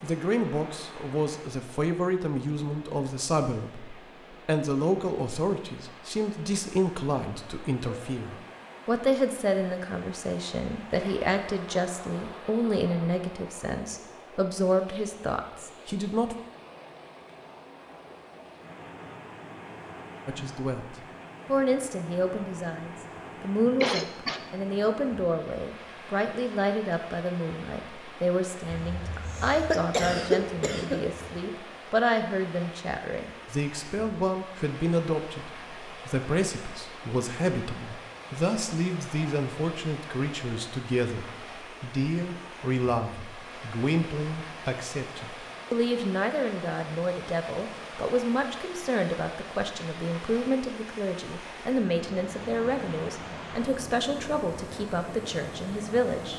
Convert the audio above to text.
The Green Box was the favorite amusement of the suburb, and the local authorities seemed disinclined to interfere. What they had said in the conversation, that he acted justly only in a negative sense, absorbed his thoughts. He did not much as dwelt. For an instant he opened his eyes. The moon was up, and in the open doorway, brightly lighted up by the moonlight, they were standing together. I thought our gentlemen would be asleep, but I heard them chattering. The expelled one had been adopted. The precipice was habitable. Thus lived these unfortunate creatures together. Deer relied, Gwynplaine accepted. He believed neither in God nor the devil, but was much concerned about the question of the improvement of the clergy and the maintenance of their revenues, and took special trouble to keep up the church in his village.